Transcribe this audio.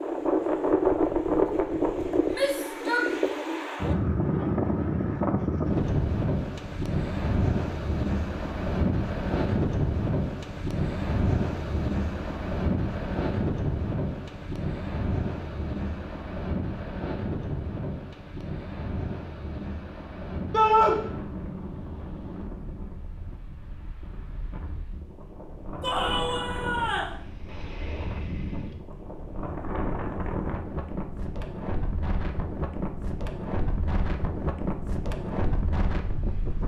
(no speech)